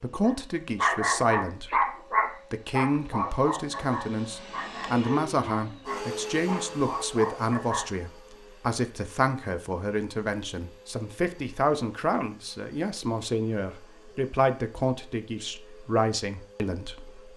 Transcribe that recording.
The Comte de Guiche was silent. The king composed his countenance, and Mazarin exchanged looks with Anne of Austria, as if to thank her for her intervention. "Some 50,000 crowns, yes, monseigneur," replied the Comte de Guiche, rising.